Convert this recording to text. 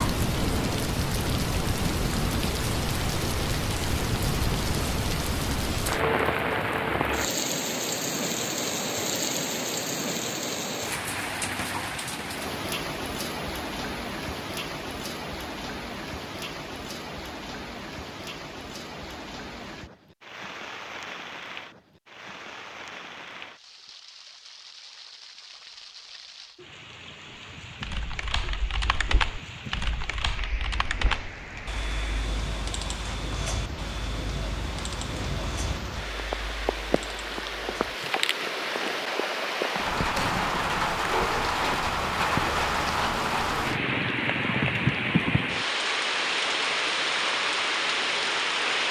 (no speech)